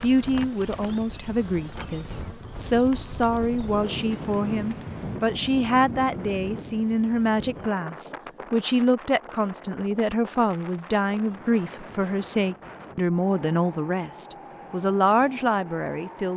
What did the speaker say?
Beauty would almost have agreed to this, so sorry was she for him, but she had that day seen in her magic glass, which she looked at constantly, that her father was dying of grief for her sake. More than all the rest was a large library filled